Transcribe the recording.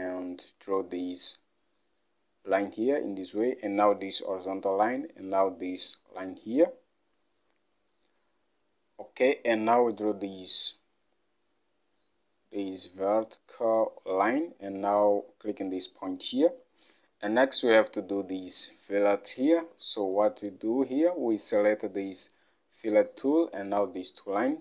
and draw this line here in this way, and now this horizontal line, and now this line here. Okay, and now we draw this vertical line, and now click on this point here. And next we have to do this fillet here. So what we do here, we select this fillet tool and now these two lines,